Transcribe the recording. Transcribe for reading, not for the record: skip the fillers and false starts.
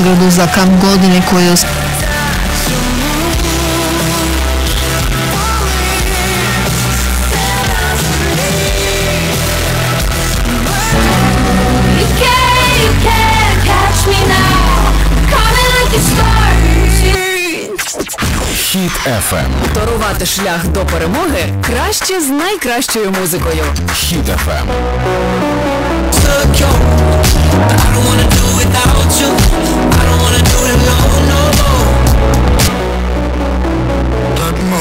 nagradu za kamp godine koju Хіт FM. Торувати шлях до перемоги краще з найкращою музикою. Хіт FM.